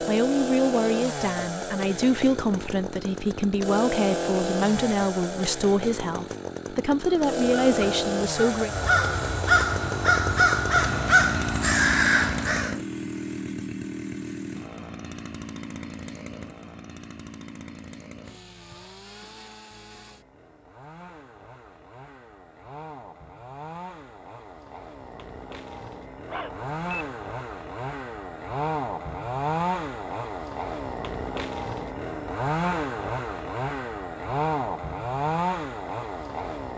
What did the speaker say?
My only real worry is Dan, and I do feel confident that if he can be well cared for, the mountain air will restore his health. The comfort of that realization was so great.